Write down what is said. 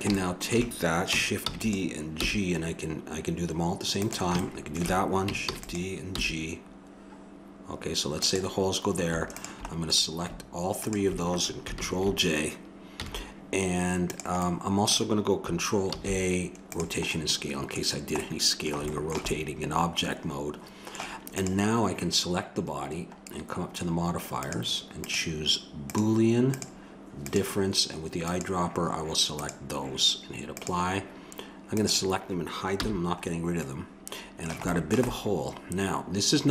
I can now take that, Shift D and G, and I can do them all at the same time. I can do that one, Shift D and G. Okay, so let's say the holes go there. I'm going to select all three of those and Control J. And I'm also going to go Control A, rotation and scale, in case I did any scaling or rotating in object mode. And now I can select the body and come up to the modifiers and choose Boolean, difference, and with the eyedropper I will select those and hit apply. I'm going to select them and hide them. I'm not getting rid of them. And I've got a bit of a hole. Now, this is